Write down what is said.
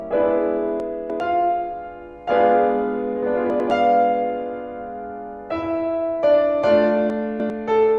(no speech)